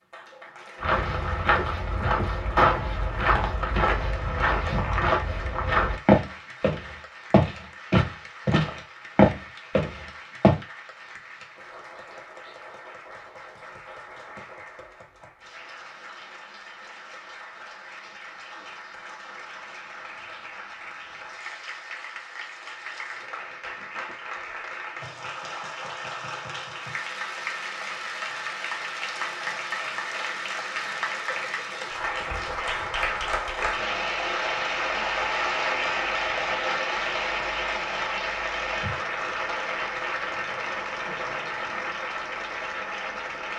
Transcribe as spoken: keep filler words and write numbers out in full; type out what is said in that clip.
(no speech)